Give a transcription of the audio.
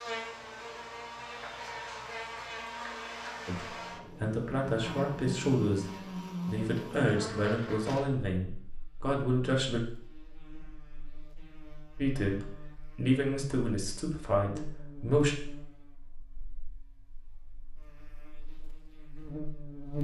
And the planter shrugged his shoulders. David urged that it was all in vain. God would judge the Peter, leaving Mr. Willis stupefied, motionless.